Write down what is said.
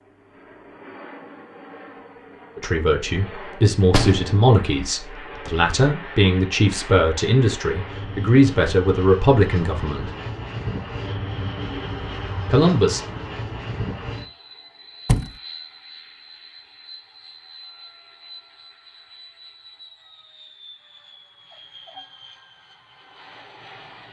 Military virtue is more suited to monarchies. The latter, being the chief spur to industry, agrees better with a republican government. Columbus.